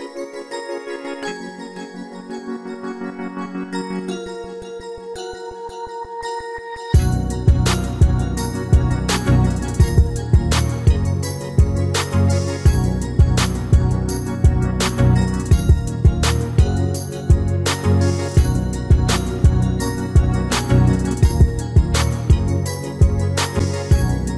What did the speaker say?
(no speech)